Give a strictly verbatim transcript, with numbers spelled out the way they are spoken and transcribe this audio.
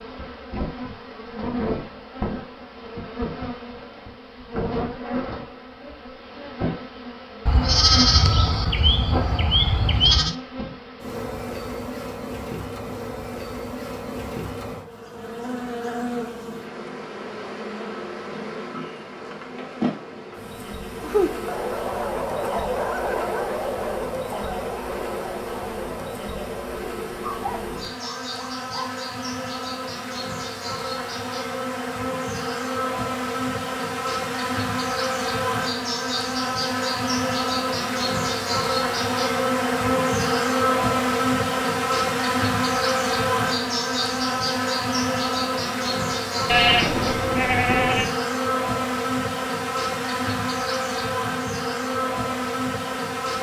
(no speech)